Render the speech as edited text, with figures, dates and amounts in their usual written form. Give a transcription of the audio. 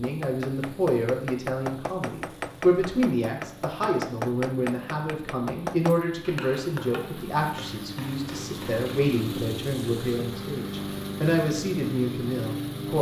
I was in the foyer of the Italian comedy, where between the acts the highest noblemen were in the habit of coming in order to converse and joke with the actresses who used to sit there waiting for their turn to appear on the stage, and I was seated near Camille,